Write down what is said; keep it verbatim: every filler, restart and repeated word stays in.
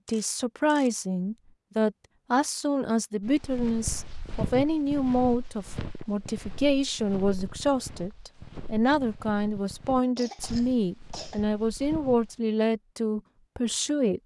It is surprising that as soon as the bitterness of any new mode of mortification was exhausted, another kind was pointed to me, and I was inwardly led to pursue it.